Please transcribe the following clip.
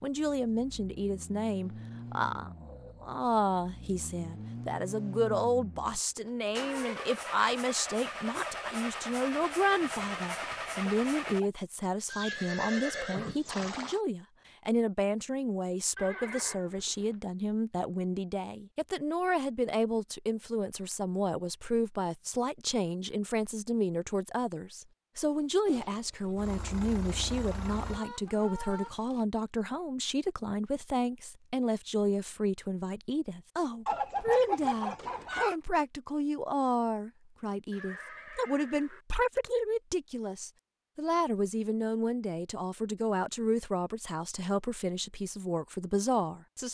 When Julia mentioned Edith's name, he said, "That is a good old Boston name, and if I mistake not, I used to know your grandfather." And then when Edith had satisfied him on this point, he turned to Julia, and in a bantering way spoke of the service she had done him that windy day. Yet that Nora had been able to influence her somewhat was proved by a slight change in Frances' demeanor towards others. So when Julia asked her one afternoon if she would not like to go with her to call on Dr. Holmes, she declined with thanks and left Julia free to invite Edith. "Oh, Brenda, how impractical you are!" cried Edith. "That would have been perfectly ridiculous." The latter was even known one day to offer to go out to Ruth Roberts' house to help her finish a piece of work for the bazaar.